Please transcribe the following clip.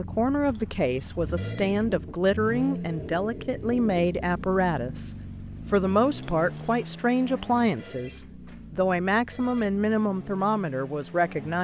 The corner of the case was a stand of glittering and delicately made apparatus, for the most part quite strange appliances, though a maximum and minimum thermometer was recognized.